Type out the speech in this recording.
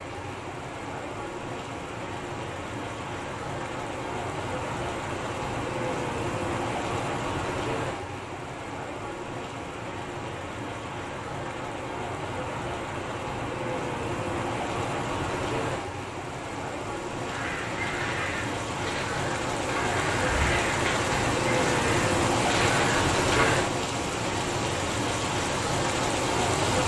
(no speech)